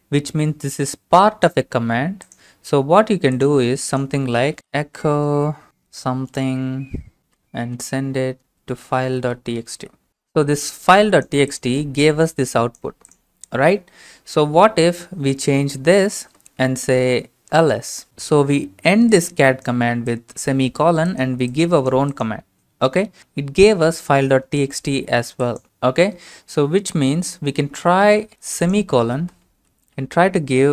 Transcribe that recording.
which means this is part of a command. So what you can do is something like echo something and send it to file.txt. So this file.txt gave us this output, right? So what if we change this and say ls? So we end this cat command with semicolon and we give our own command. Okay, it gave us file.txt as well. Okay, so which means we can try semicolon and try to give